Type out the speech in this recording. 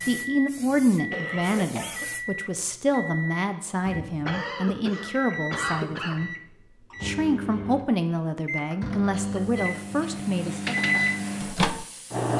The inordinate vanity, which was still the mad side of him and the incurable side of him, shrank from opening the leather bag unless the widow first made his